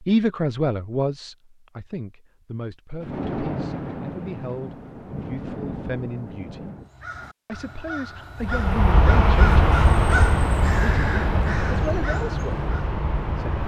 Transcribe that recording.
Eva Crasweller was, I think, the most perfect piece I could ever beheld of youthful feminine beauty. I suppose a young woman may change her as well as elsewhere, said